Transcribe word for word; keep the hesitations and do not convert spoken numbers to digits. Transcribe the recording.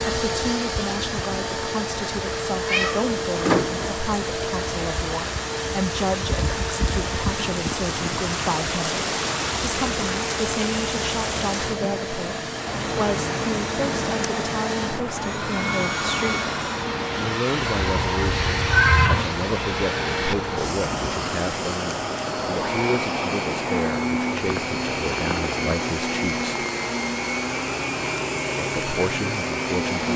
A platoon of the National Guard would constitute itself on its own authority a private council of war, and judge and execute captured insurgents in five minutes. His company, the same which had shot Jean Prouvaire the fourth, was the first of the battalion posted in Old Street. I learned my resolution. I shall never forget the reproachful look which he cast on me, and the tears of utter despair which chased each other down his lifeless cheeks. What proportion of the fortunes of